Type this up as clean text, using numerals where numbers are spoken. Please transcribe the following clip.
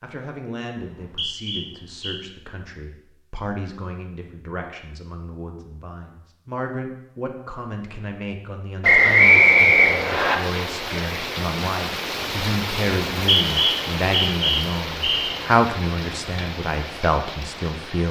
After having landed, they proceeded to search the country, parties going in different directions among the woods and vines. Margaret, what comment can I make on the untimely fate of this glorious spirit, and on life, to whom terrors new and agony unknown? How can you understand what I have felt and still feel